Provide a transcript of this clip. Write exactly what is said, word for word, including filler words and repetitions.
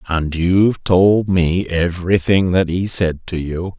and you've told me everything that he said to you.